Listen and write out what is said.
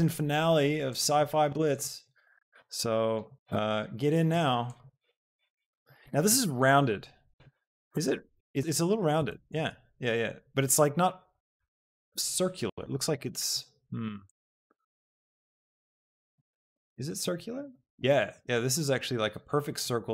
finale of Sci-Fi Blitz. So get in now. Now this is rounded. Is it? It's a little rounded. Yeah. But it's like not circular. It looks like it's. Is it circular? Yeah. This is actually like a perfect circle.